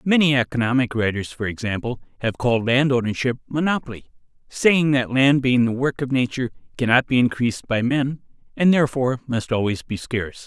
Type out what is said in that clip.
Many economic writers, for example, have called land ownership monopoly, saying that land being the work of nature cannot be increased by men and therefore must always be scarce.